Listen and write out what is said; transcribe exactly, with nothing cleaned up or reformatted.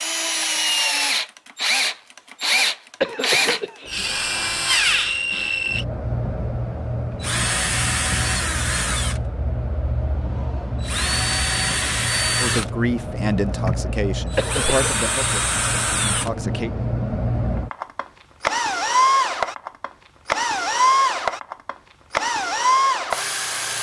Of grief and intoxication. Part of the helplessness intoxicate.